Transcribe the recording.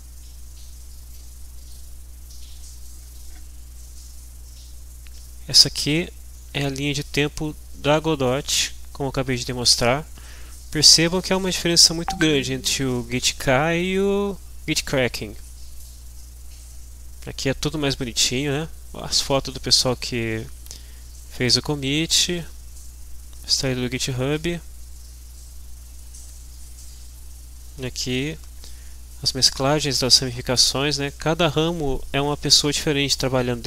Essa aqui é a linha de tempo da Godot, como eu acabei de demonstrar. Percebam que há uma diferença muito grande entre o GitK e o Gitkraken. Aqui é tudo mais bonitinho, né? As fotos do pessoal que fez o commit, extraído do GitHub. E aqui as mesclagens das ramificações, né? Cada ramo é uma pessoa diferente trabalhando